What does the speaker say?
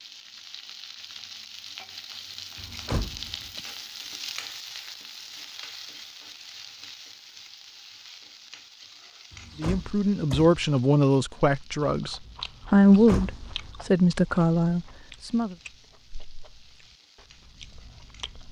The imprudent absorption of one of those quack drugs. I would, said Mr. Carlyle, smothered.